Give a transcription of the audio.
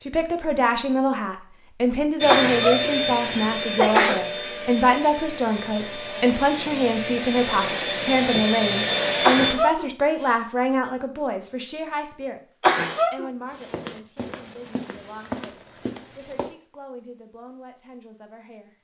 She picked up her dashing little hat, and pinned it over her loose and soft mass of yellow hair, and buttoned up her storm coat, and plunged her hands deep in her pockets, cramping the reins, when the professor's great laugh rang out like a boy's for sheer high spirits, and when Margaret began teasing Bismarck with her long face, with her cheeks glowing through the blown wet tendrils of her hair.